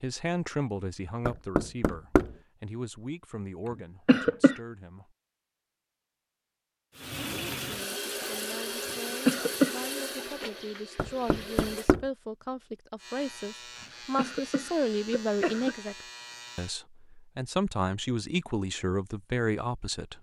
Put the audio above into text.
His hand trembled as he hung up the receiver, and he was weak from the organ, which had stirred him. Property destroyed during this fearful conflict of races must necessarily be very inexact. And sometimes she was equally sure of the very opposite.